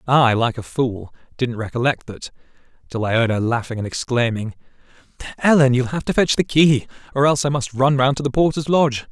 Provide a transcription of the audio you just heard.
I, like a fool, didn't recollect that, till I heard her laughing and exclaiming, "Ellen, you'll have to fetch the key, or else I must run round to the porter's lodge.